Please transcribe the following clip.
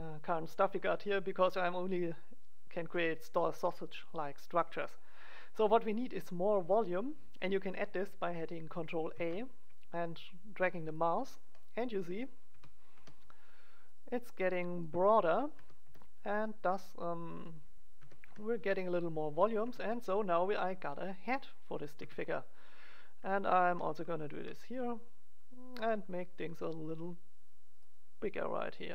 current stuff we got here, because I only can create store sausage-like structures. So what we need is more volume, and you can add this by hitting Ctrl A and dragging the mouse, and you see it's getting broader, and thus we're getting a little more volumes, and so now I got a head for this stick figure. And I'm also going to do this here and make things a little bigger right here.